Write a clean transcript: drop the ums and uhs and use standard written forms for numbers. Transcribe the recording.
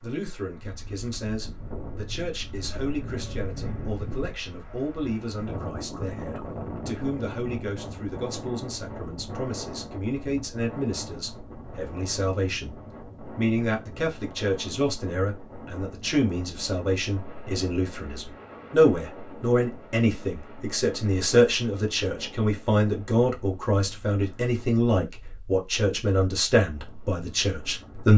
The Lutheran Catechism says, "The Church is holy Christianity, or the collection of all believers under Christ, their head, to whom the Holy Ghost through the Gospels and Sacraments promises, communicates, and administers heavenly salvation," meaning that the Catholic Church is lost in error and that the true means of salvation is in Lutheranism. Nowhere, nor in anything, except in the assertion of the Church, can we find that God or Christ founded anything like what churchmen understand by the Church. The